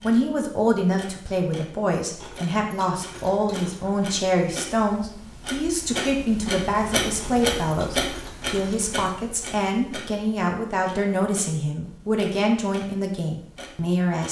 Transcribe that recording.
When he was old enough to play with the boys and had lost all his own cherry stones, he used to creep into the bags of his playfellows, fill his pockets, and, getting out without their noticing him, would again join in the game. Mayor asked,